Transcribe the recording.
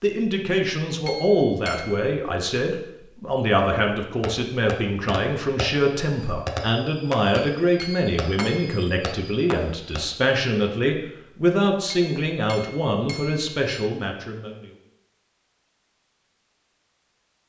"The indications were all that way," I said. "On the other hand, of course, it may have been crying from sheer temper, and admired a great many women collectively and dispassionately, without singling out one for especial matrimonial."